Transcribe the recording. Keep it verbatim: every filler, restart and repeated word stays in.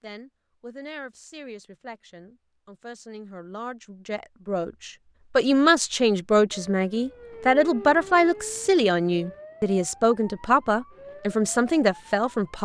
Then, with an air of serious reflection, unfastening her large jet brooch. "But you must change brooches, Maggie. That little butterfly looks silly on you." That he has spoken to Papa, and from something that fell from Papa.